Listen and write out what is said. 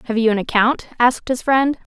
Have you an account? Asked his friend.